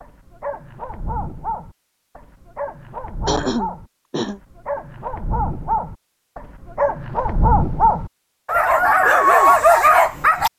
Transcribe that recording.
(no speech)